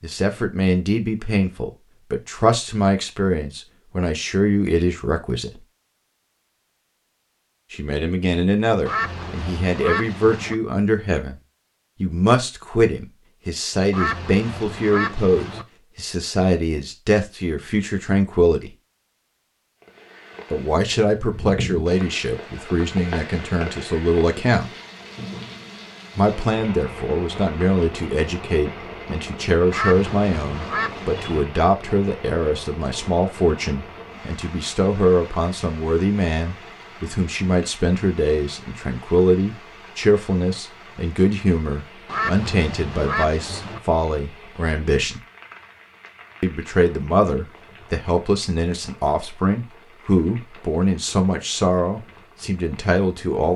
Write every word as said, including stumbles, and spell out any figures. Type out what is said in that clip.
This effort may indeed be painful, but trust to my experience when I assure you it is requisite." She met him again in another, and he had every virtue under heaven. "You must quit him. His sight is baneful to your repose. His society is death to your future tranquillity." "But why should I perplex your ladyship with reasoning that can turn to so little account? My plan, therefore, was not merely to educate and to cherish her as my own, but to adopt her the heiress of my small fortune, and to bestow her upon some worthy man, with whom she might spend her days in tranquillity, cheerfulness, and good humor, untainted by vice, folly, or ambition." He betrayed the mother, the helpless and innocent offspring, who, born in so much sorrow, seemed entitled to all